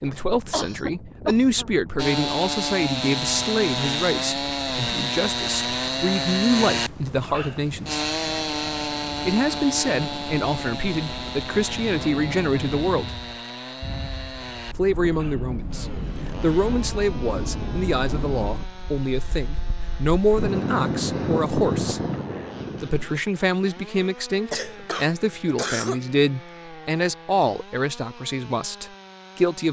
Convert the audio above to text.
In the 12th century, a new spirit pervading all society gave the slave his rights, and through justice, breathed new life into the heart of nations. It has been said, and often repeated, that Christianity regenerated the world. Slavery among the Romans. The Roman slave was, in the eyes of the law, only a thing, no more than an ox or a horse. The patrician families became extinct, as the feudal families did, and as all aristocracies must, guilty of